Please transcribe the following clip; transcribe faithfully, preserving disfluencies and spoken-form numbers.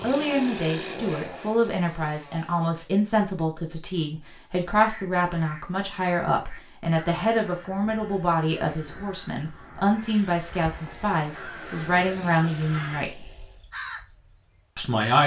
Earlier in the day Stuart, full of enterprise and almost insensible to fatigue, had crossed the Rappahannock much higher up, and at the head of a formidable body of his horsemen, unseen by scouts and spies, was riding around the Union right. My eye